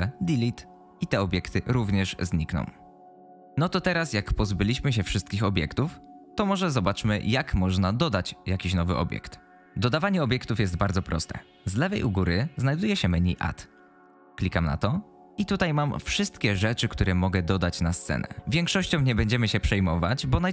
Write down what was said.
delete i te obiekty również znikną. No to teraz, jak pozbyliśmy się wszystkich obiektów, to może zobaczmy, jak można dodać jakiś nowy obiekt. Dodawanie obiektów jest bardzo proste. Z lewej u góry znajduje się menu Add. Klikam na to i tutaj mam wszystkie rzeczy, które mogę dodać na scenę. Większością nie będziemy się przejmować, bo